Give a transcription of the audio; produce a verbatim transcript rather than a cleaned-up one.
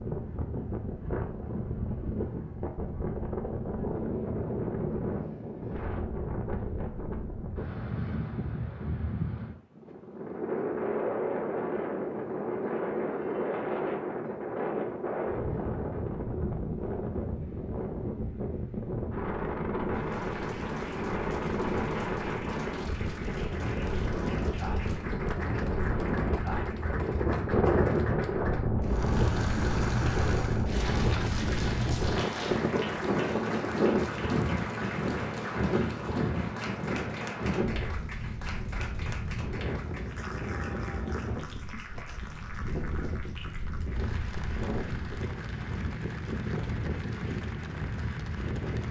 (no speech)